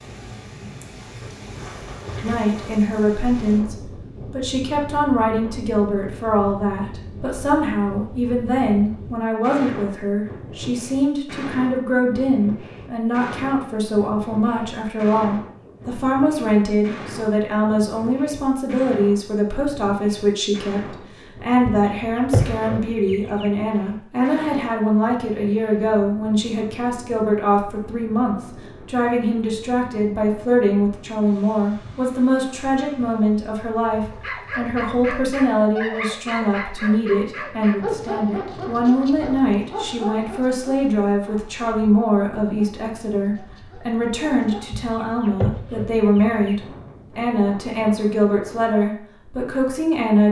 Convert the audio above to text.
Night in her repentance, but she kept on writing to Gilbert for all that. But somehow, even then, when I wasn't with her, she seemed to kind of grow dim and not count for so awful much after all. The farm was rented, so that Alma's only responsibilities were the post office which she kept, and that harum-scarum beauty of an Anna. Anna had had one like it a year ago when she had cast Gilbert off for 3 months, driving him distracted by flirting with Charlie Moore. Was the most tragic moment of her life, and her whole personality was strung up to meet it and withstand it. One moonlit night, she went for a sleigh drive with Charlie Moore of East Exeter, and returned to tell Alma that they were married. Anna to answer Gilbert's letter, but coaxing Anna